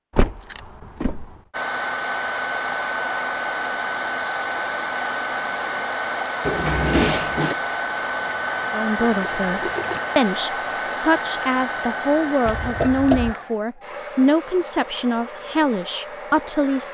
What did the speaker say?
Bench, such as the whole world has no name for, no conception of, hellish, utterly